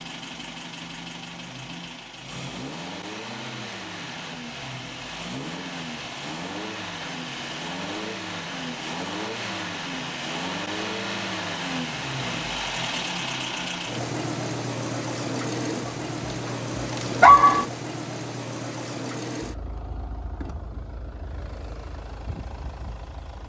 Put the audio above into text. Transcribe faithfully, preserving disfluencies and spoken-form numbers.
(no speech)